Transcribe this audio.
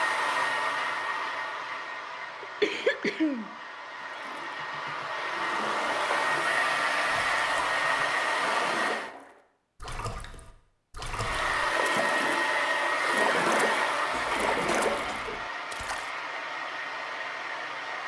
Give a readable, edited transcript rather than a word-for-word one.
(no speech)